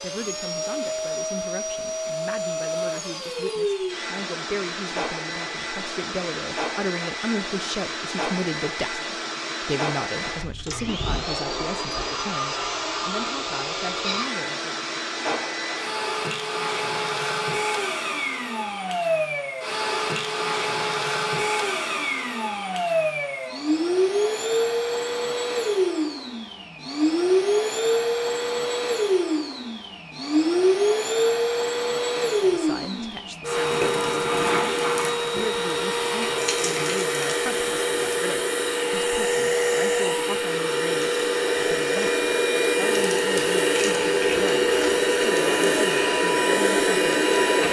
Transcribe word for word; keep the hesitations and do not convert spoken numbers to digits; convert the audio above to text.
Diverted from his object by this interruption, maddened by the murder he had just witnessed, Magua buried his weapon in the back and prostrate Delaware, uttering an unearthly shout as he committed the death. David nodded, as much to signify his acquiescence at the terms, and then Hawkeye cast another effort.